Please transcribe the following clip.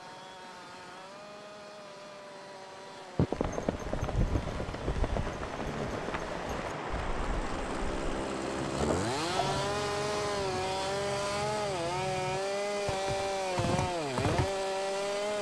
(no speech)